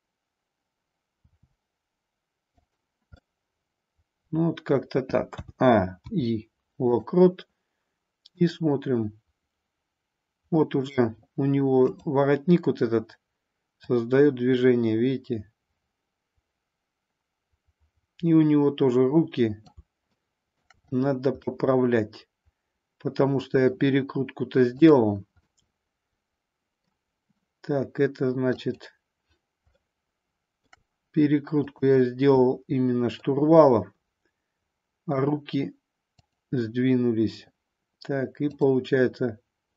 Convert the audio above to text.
Ну вот как-то так. И локрот. И смотрим. Вот уже у него воротник вот этот создает движение, видите? И у него тоже руки надо поправлять. Потому что я перекрутку-то сделал. Так, это значит... Перекрутку я сделал именно штурвалов. А руки сдвинулись. Так, и получается...